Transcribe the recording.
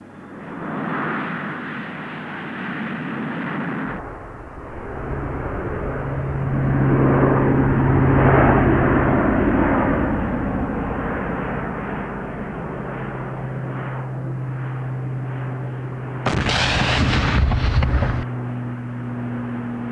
(no speech)